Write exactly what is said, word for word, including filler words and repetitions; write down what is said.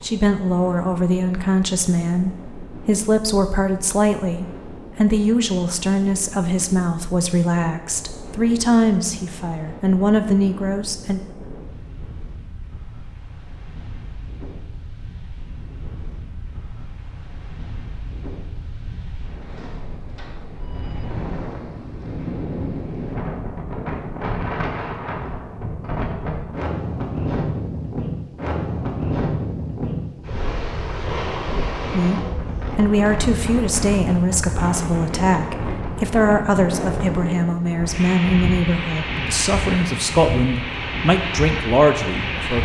She bent lower over the unconscious man. His lips were parted slightly, and the usual sternness of his mouth was relaxed. Three times he fired, and one of the Negroes, and and we are too few to stay and risk a possible attack. If there are others of Ibrahim Omer's men in the neighborhood, the sufferings of Scotland might drink largely of her